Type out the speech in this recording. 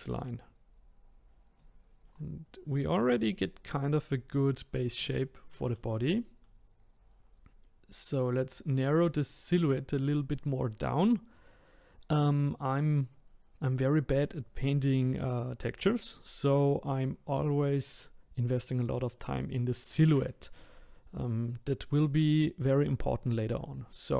line. And we already get kind of a good base shape for the body. So let's narrow the silhouette a little bit more down. I'm very bad at painting textures, so I'm always investing a lot of time in the silhouette. That will be very important later on. So